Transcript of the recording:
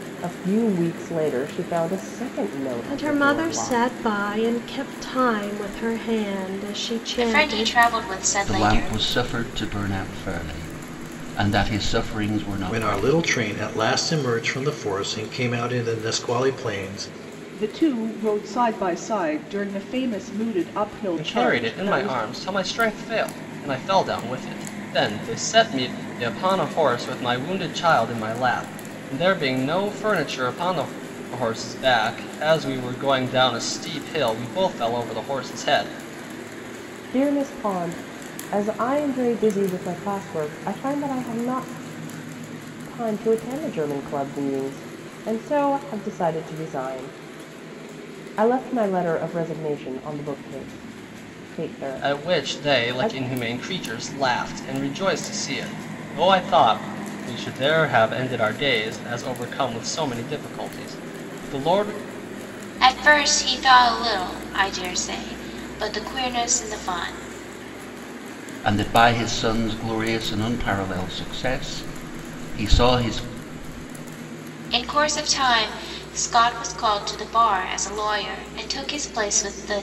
A few weeks later, she found a second note. And her mother sat by and kept time with her hand as she chanted. The friend he traveled with said later, the lamp was suffered to burn out fairly, and that his sufferings were not. When our little train at last emerged from the forest and came out into the Nisqually Plains, the two rode side by side during the famous mooted uphill charge. I carried it in my arms till my strength failed, and I fell down with it. Then they set me upon a horse with my wounded child in my lap, and there being no furniture upon the horse's back, as we were going down a steep hill, we both fell over the horse's head. Dear Miss Pond, as I am very busy with my classwork, I find that I have not time to attend the German club meetings, and so I have decided to resign. I left my letter of resignation on the bookcase. Kate Barrett. At which they, like inhumane creatures, laughed and rejoiced to see it, though I thought we should there have ended our days, as overcome with so many difficulties. The Lord... At first he thought a little, I dare say, but the queerness and the fun. And that by his son's glorious and unparalleled success, he saw his... In course of time, Scott was called to the bar as a lawyer, and took his place with the